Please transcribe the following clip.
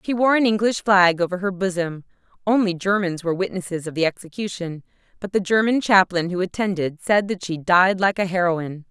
He wore an English flag over her bosom. Only Germans were witnesses of the execution, but the German chaplain who attended said that she died like a heroine.